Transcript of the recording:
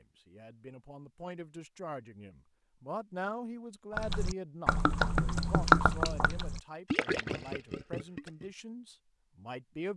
He had been upon the point of discharging him, but now he was glad that he had not, for he thought he saw in him a type that, in the light of present conditions, might be of